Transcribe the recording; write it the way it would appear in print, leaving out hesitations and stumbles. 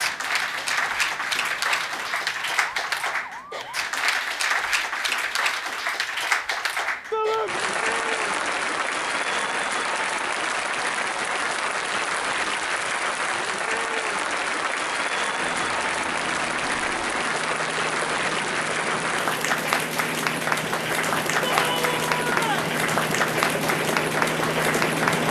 (no speech)